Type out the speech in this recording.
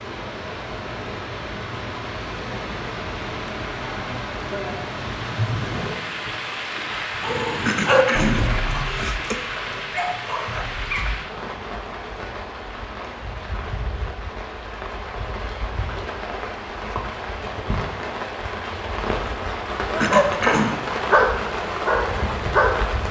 (no speech)